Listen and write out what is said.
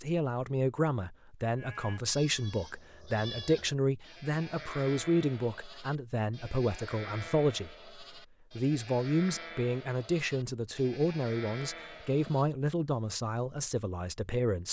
He allowed me a grammar, then a conversation book, then a dictionary, then a prose reading book, and then a poetical anthology. These volumes, being an addition to the 2 ordinary ones, gave my little domicile a civilized appearance.